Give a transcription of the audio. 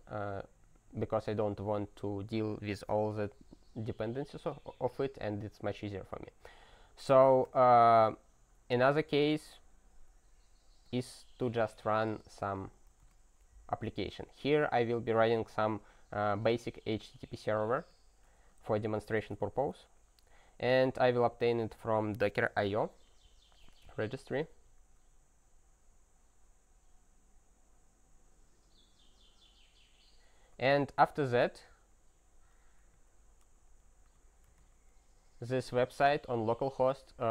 because I don't want to deal with all the dependencies of it, and it's much easier for me. So another case is to just run some application. Here I will be running some basic HTTP server for demonstration purpose, and I will obtain it from Docker.io registry. And after that, this website on localhost